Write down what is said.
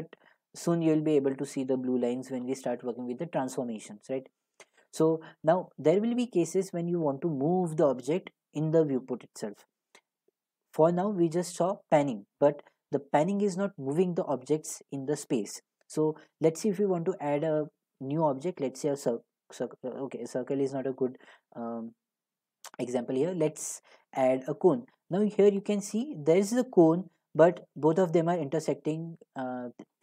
soon you will be able to see the blue lines when we start working with the transformations, right? So now there will be cases when you want to move the object in the viewport itself. For now we just saw panning, but the panning is not moving the objects in the space. So let's see if we want to add a new object. Let's say a circle. Okay, a circle is not a good example here. Let's add a cone. Now here you can see there is a cone, but both of them are intersecting